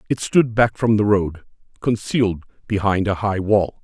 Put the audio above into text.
It stood back from the road, concealed behind a high wall.